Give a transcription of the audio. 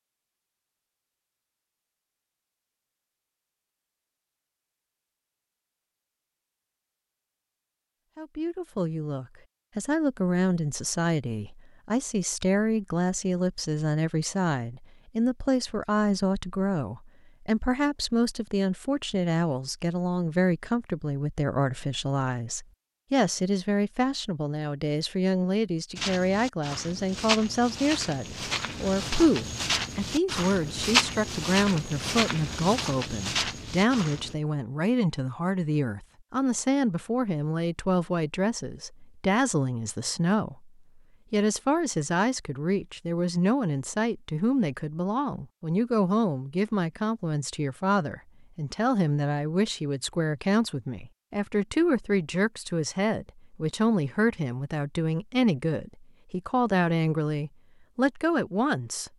How beautiful you look. As I look around in society, I see starry, glassy ellipses on every side, in the place where eyes ought to grow, and perhaps most of the unfortunate owls get along very comfortably with their artificial eyes. Yes, it is very fashionable nowadays for young ladies to carry eyeglasses and call themselves nearsighted, or pooh. At these words, she struck the ground with her foot and a gulp opened, down which they went right into the heart of the earth. On the sand before him lay 12 white dresses, dazzling as the snow. Yet as far as his eyes could reach, there was no one in sight to whom they could belong. When you go home, give my compliments to your father, and tell him that I wish he would square accounts with me. After 2 or 3 jerks to his head, which only hurt him without doing any good, he called out angrily, "Let go at once!"